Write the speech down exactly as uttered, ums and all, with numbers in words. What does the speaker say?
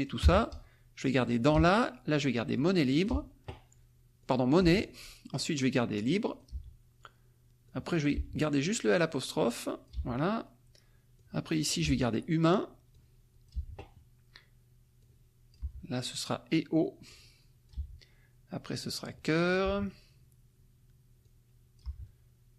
et tout ça, je vais garder dans là, là je vais garder monnaie libre, pardon, monnaie, ensuite je vais garder libre, après je vais garder juste le L apostrophe, voilà, après ici je vais garder humain, là ce sera E O, après ce sera cœur,